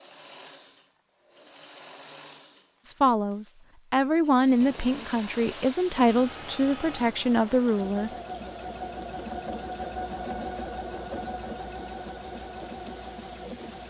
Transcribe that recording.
as follows: everyone in the Pink Country is entitled to the protection of the ruler,